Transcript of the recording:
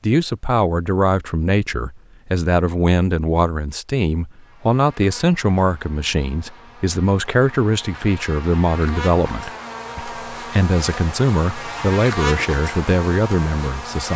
The use of power derived from nature, as that of wind and water and steam, while not the essential mark of machines, is the most characteristic feature of their modern development. And as a consumer, the laborer shares with every other member of society.